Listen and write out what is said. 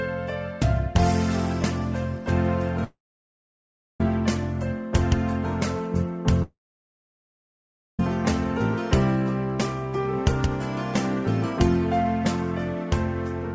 (no speech)